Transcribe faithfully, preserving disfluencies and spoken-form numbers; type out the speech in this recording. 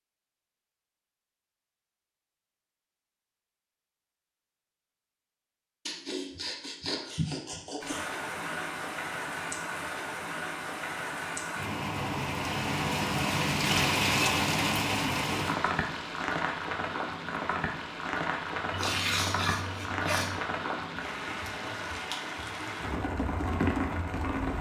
(no speech)